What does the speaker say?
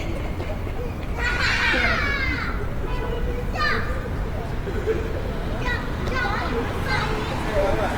(no speech)